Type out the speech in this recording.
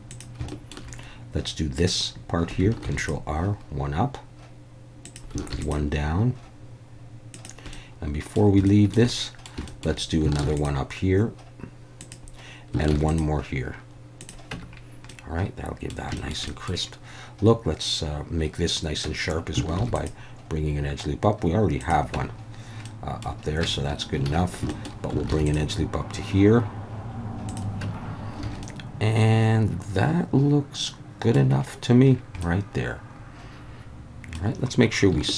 Let's do this part here. Control R, one up, one down. And before we leave this, let's do another one up here and one more here. All right, that'll give that nice and crisp look. Let's make this nice and sharp as well by bringing an edge loop up. We already have one up there, so that's good enough, but we'll bring an edge loop up to here. And that looks good enough to me right there. All right, let's make sure we